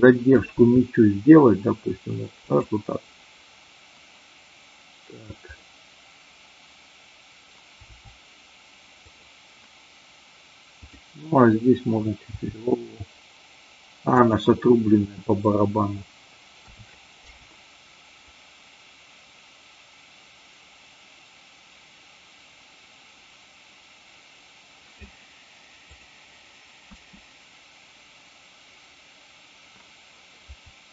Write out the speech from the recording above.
задержку ничего сделать, допустим, вот так, вот так. Так. Ну, а здесь можно теперь... А, она отрубленная по барабану.